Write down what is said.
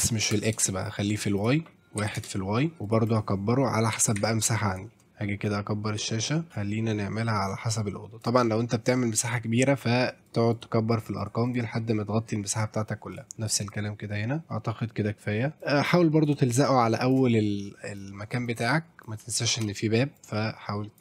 بس مش في الاكس بقى، خليه في الواي، 1 في الواي، وبرضه هكبره على حسب بقى مساحة عندي. هاجي كده اكبر الشاشة، خلينا نعملها على حسب الأوضة. طبعا لو انت بتعمل مساحة كبيرة فتقعد تكبر في الأرقام دي لحد ما تغطي المساحة بتاعتك كلها. نفس الكلام كده هنا، اعتقد كده كفاية. حاول برضه تلزقه على أول المكان بتاعك، ما تنساش ان في باب، فحاول